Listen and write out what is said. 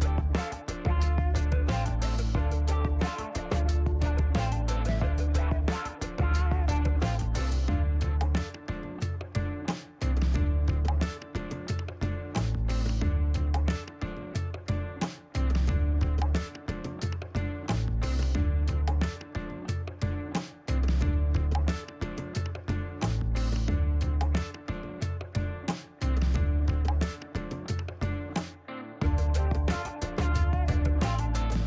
(no speech)